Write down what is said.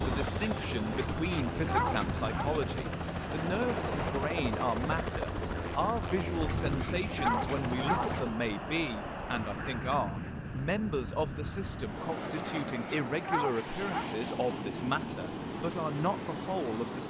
the distinction between physics and psychology. The nerves of the brain are matter. Our visual sensations, when we look at them, may be, and I think are, members of the system constituting irregular appearances of this matter, but are not the whole of the